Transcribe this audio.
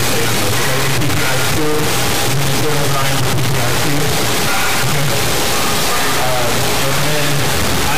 (no speech)